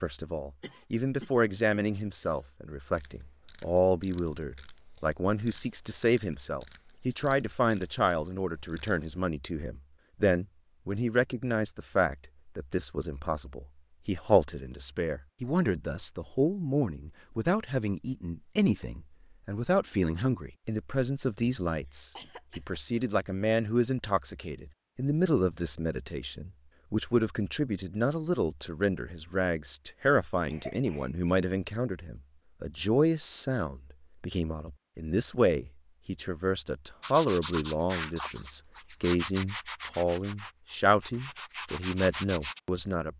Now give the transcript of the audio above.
first of all, even before examining himself and reflecting, all bewildered, like one who seeks to save himself. He tried to find the child in order to return his money to him. Then, when he recognized the fact that this was impossible, he halted in despair. He wandered thus the whole morning without having eaten anything and without feeling hungry. In the presence of these lights, he proceeded like a man who is intoxicated. In the middle of this meditation, which would have contributed not a little to render his rags terrifying to anyone who might have encountered him, a joyous sound became audible. In this way he traversed a tolerably long distance, gazing, calling, shouting, but he met no one. It was not a